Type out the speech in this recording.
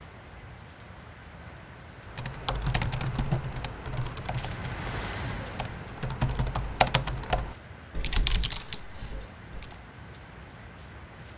(no speech)